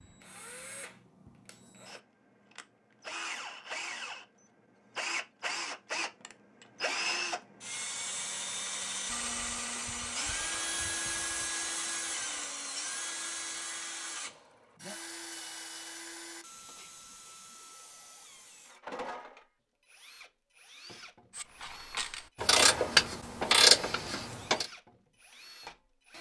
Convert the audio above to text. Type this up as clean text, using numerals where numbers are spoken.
(no speech)